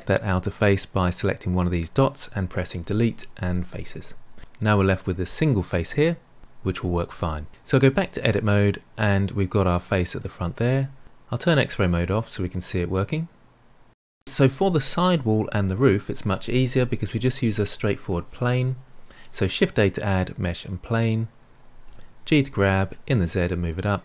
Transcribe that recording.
that outer face by selecting one of these dots and pressing delete and faces. Now we're left with a single face here, which will work fine. So I'll go back to edit mode and we've got our face at the front there. I'll turn X-ray mode off so we can see it working. So for the sidewall and the roof it's much easier because we just use a straightforward plane. So Shift A to add mesh and plane, G to grab in the Z and move it up,